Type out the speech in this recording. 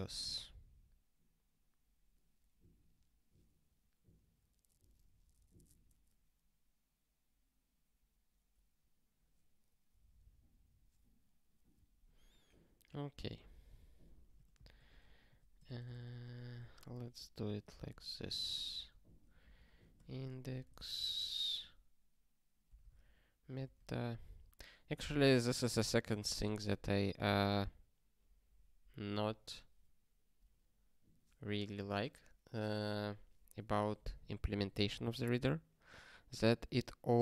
Okay. Let's do it like this. Index meta. Actually, this is the second thing that I not really like about implementation of the reader, that it